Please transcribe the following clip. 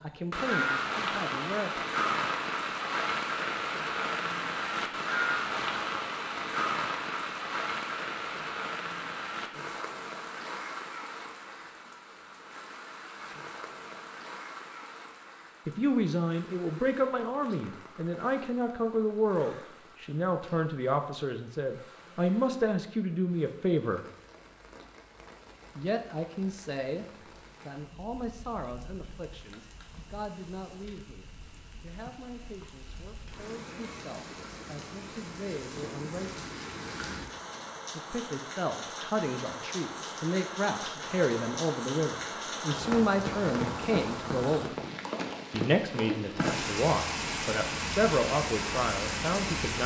I can point. If you resign, it will break up my army, and then I cannot conquer the world. She now turned to the officers and said, I must ask you to do me a favor. Yet I can say that in all my sorrows and afflictions, God did not leave me. To have my impatience work towards himself, as if his ways were unrighteous. He quickly fell to cutting down trees, to make rafts to carry them over the river, and soon my turn came to go over. He next made an attempt to walk, but after several awkward trials found he could not.